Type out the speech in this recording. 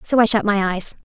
so I shut my eyes.